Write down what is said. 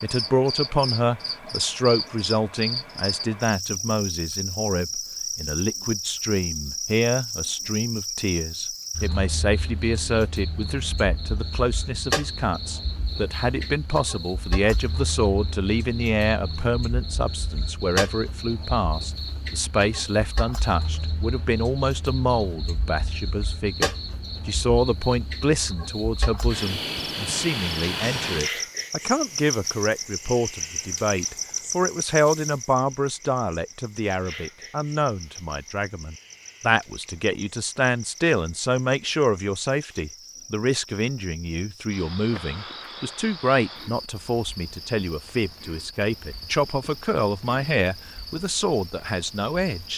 It had brought upon her a stroke resulting, as did that of Moses in Horeb, in a liquid stream, here a stream of tears. It may safely be asserted with respect to the closeness of his cuts that had it been possible for the edge of the sword to leave in the air a permanent substance wherever it flew past, the space left untouched would have been almost a mould of Bathsheba's figure. She saw the point glisten towards her bosom and seemingly enter it. I can't give a correct report of the debate, for it was held in a barbarous dialect of the Arabic, unknown to my dragoman. That was to get you to stand still and so make sure of your safety. The risk of injuring you through your moving was too great not to force me to tell you a fib to escape it. Chop off a curl of my hair with a sword that has no edge.